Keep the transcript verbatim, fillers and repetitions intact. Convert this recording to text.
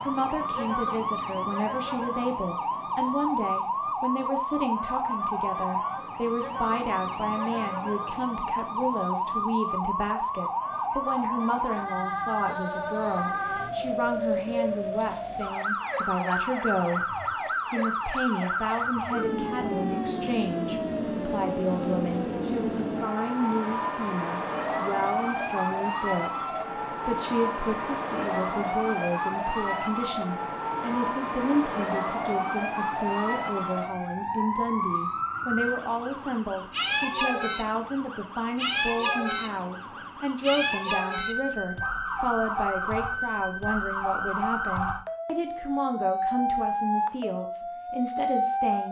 Her mother came to visit her whenever she was able, and one day, when they were sitting talking together, they were spied out by a man who had come to cut willows to weave into baskets. But when her mother-in-law saw it was a girl, she wrung her hands and wept, saying, "If I let her go, he must pay me a thousand head of cattle in exchange," replied the old woman. She was a fine new steamer, well and strongly built, but she had put to sea with her boilers in poor condition, and it had been intended to give them a thorough overhauling in Dundee. When they were all assembled, he chose a thousand of the finest bulls and cows, and drove them down to the river, followed by a great crowd wondering what would happen. Why did Kumongo come to us in the fields, instead of staying